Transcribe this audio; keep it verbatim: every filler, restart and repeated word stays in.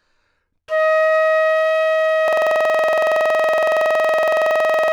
(no speech)